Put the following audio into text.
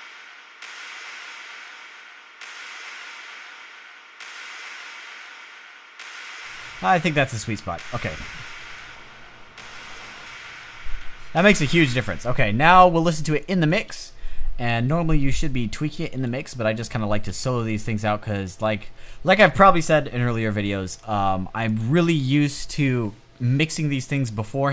I think that's a sweet spot. Okay. That makes a huge difference. Okay, now we'll listen to it in the mix. And normally you should be tweaking it in the mix, but I just kind of like to solo these things out because, like I've probably said in earlier videos, I'm really used to mixing these things beforehand.